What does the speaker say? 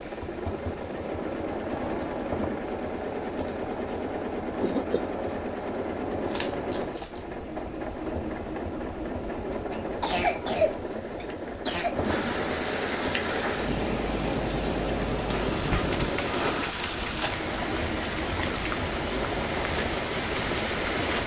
(no speech)